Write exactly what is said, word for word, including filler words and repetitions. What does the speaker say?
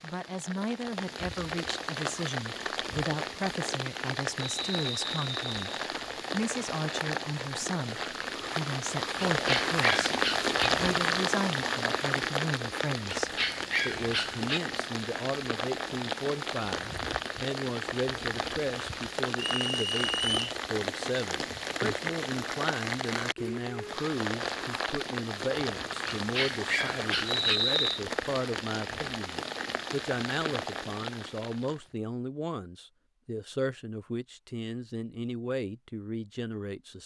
But as neither had ever reached a decision, without prefacing it by this mysterious conclave, Missus Archer and her son, having set forth their course, waited resignedly for the familiar phrase. It was commenced in the autumn of eighteen forty-five, and was ready for the press before the end of eighteen forty-seven. Much more inclined than I can now prove to put in abeyance the more decidedly heretical part of my opinions, which I now look upon as almost the only ones, the assertion of which tends in any way to regenerate society.